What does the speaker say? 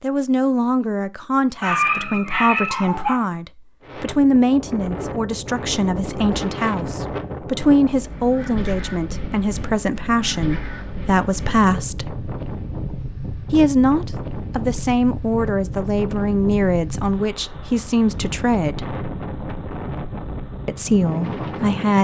There was no longer a contest between poverty and pride, between the maintenance or destruction of his ancient house, between his old engagement and his present passion. That was past. He is not of the same order as the labouring myriads on which he seems to tread. At Seal I had